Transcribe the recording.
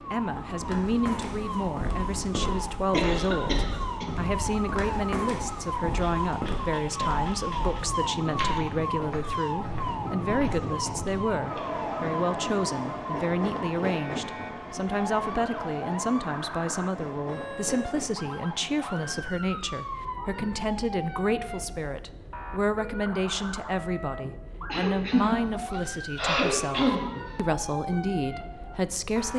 Emma has been meaning to read more ever since she was 12 years old. I have seen a great many lists of her drawing up at various times of books that she meant to read regularly through, and very good lists they were, very well chosen and very neatly arranged, sometimes alphabetically and sometimes by some other rule. The simplicity and cheerfulness of her nature, her contented and grateful spirit, were a recommendation to everybody, and a mine of felicity to herself. Russell, indeed, had scarcely